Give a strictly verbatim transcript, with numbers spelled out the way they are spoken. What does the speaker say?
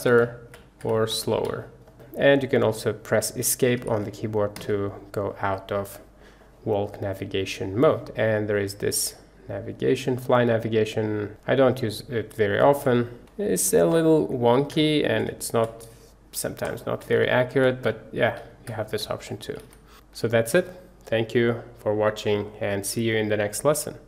faster or slower. And you can also press escape on the keyboard to go out of walk navigation mode. And there is this navigation, fly navigation. I don't use it very often. It's a little wonky and it's not sometimes not very accurate, but yeah, you have this option too. So that's it. Thank you for watching and see you in the next lesson.